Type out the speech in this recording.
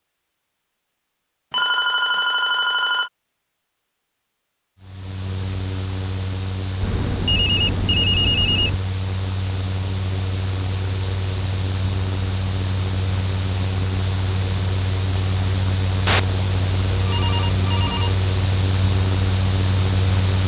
(no speech)